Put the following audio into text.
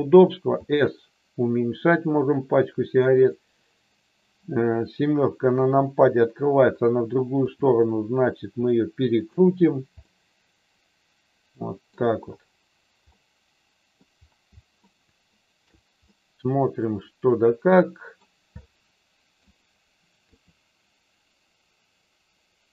Удобство S. Уменьшать можем пачку сигарет. Семерка на нампаде открывается, она в другую сторону, значит мы ее перекрутим. Вот так вот. Смотрим что да как.